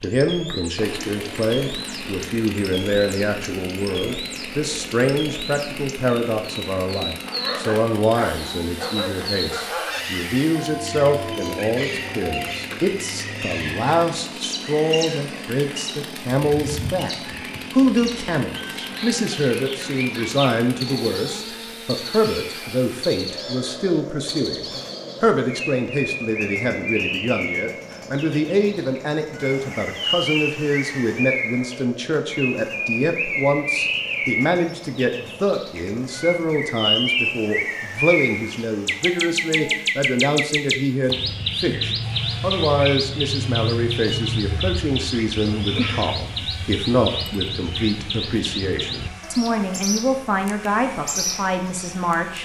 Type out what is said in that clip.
To him, in Shakespeare's play, to a few here and there in the actual world, this strange practical paradox of our life, so unwise in its eager haste, reveals itself in all its clearness. It's the last straw that breaks the camel's back. Who'll do camels? Mrs. Herbert seemed resigned to the worst, but Herbert, though faint, was still pursuing. Herbert explained hastily that he hadn't really begun yet, and with the aid of an anecdote about a cousin of his who had met Winston Churchill at Dieppe once, he managed to get the in several times before blowing his nose vigorously and announcing that he had finished. Otherwise, Mrs. Mallory faces the approaching season with a calm, if not with complete appreciation. This morning, and you will find your guidebook, replied Mrs. March.